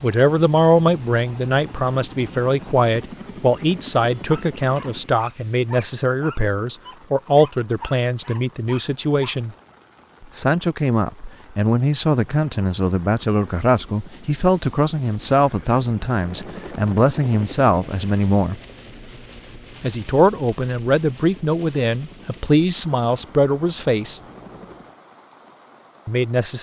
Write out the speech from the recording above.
Whatever the morrow might bring, the night promised to be fairly quiet, while each side took account of stock and made necessary repairs, or altered their plans to meet the new situation. Sancho came up, and when he saw the countenance of the bachelor Carrasco, he fell to crossing himself 1,000 times, and blessing himself as many more. As he tore it open and read the brief note within, a pleased smile spread over his face. Made necessary